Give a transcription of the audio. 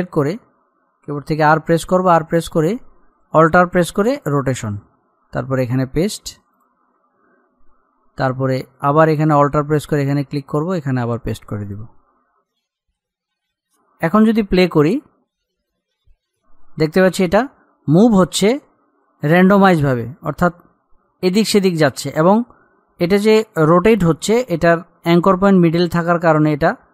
করে কিবোর্ড থেকে আর প্রেস করব, আর প্রেস করে অল্টার প্রেস করে রোটেশন, তারপরে এখানে পেস্ট, তারপরে আবার এখানে অল্টার প্রেস করে এখানে ক্লিক করব, এখানে আবার পেস্ট করে দিব। এখন যদি প্লে করি দেখতে পাচ্ছি এটা মুভ হচ্ছে র্যান্ডমাইজ ভাবে, অর্থাৎ এদিক সেদিক যাচ্ছে এবং এটা যে রোটেট হচ্ছে এটার অ্যাঙ্কর পয়েন্ট মিডল থাকার কারণে এটা